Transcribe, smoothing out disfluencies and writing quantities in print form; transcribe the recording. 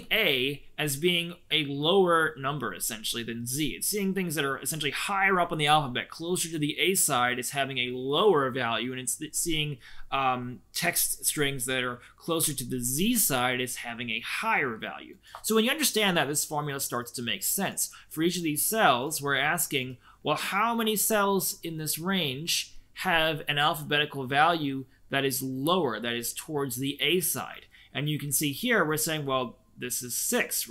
A as being a lower number, essentially, than Z. It's seeing things that are essentially higher up on the alphabet, closer to the A side, is having a lower value, and it's seeing text strings that are closer to the Z side is having a higher value. So when you understand that, this formula starts to make sense. For each of these cells, we're asking, well, how many cells in this range have an alphabetical value that is lower, that is towards the A side? And you can see here, we're saying, well, this is 6.